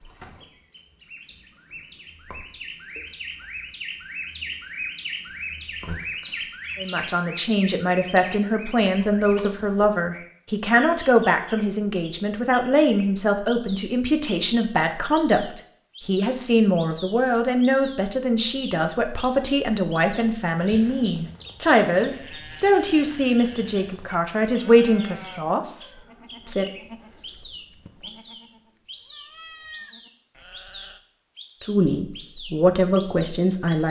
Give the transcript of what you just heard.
Much on the change it might effect in her plans and those of her lover. He cannot go back from his engagement without laying himself open to imputation of bad conduct. He has seen more of the world, and knows better than she does what poverty and a wife and family mean. Chivers, don't you see Mr. Jacob Cartwright is waiting for sauce? Sit. Truly, whatever questions I like